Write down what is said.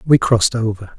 We crossed over.